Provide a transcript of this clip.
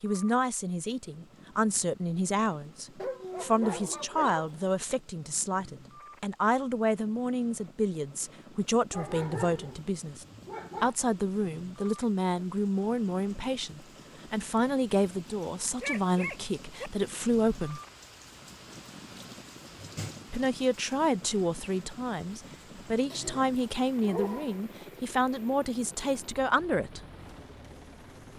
He was nice in his eating, uncertain in his hours, fond of his child, though affecting to slight it, and idled away the mornings at billiards, which ought to have been devoted to business. Outside the room, the little man grew more and more impatient, and finally gave the door such a violent kick that it flew open. Pinocchio tried 2 or 3 times, but each time he came near the ring, he found it more to his taste to go under it.